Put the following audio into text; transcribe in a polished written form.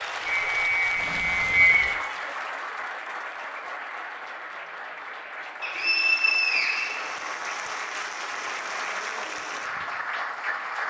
(no speech)